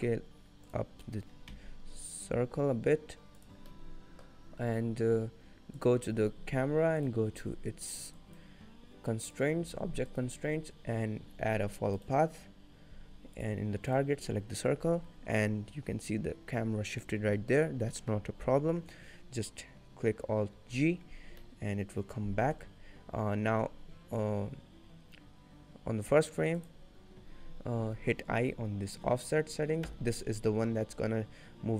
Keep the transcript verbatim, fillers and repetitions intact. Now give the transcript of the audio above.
scale up the circle a bit, and uh, go to the camera and go to its constraints, object constraints, and add a follow path, and in the target select the circle, and you can see the camera shifted right there. That's not a problem, just click Alt G and it will come back. Uh, now uh, on the first frame, uh, hit I on this offset settings. This is the one that's gonna move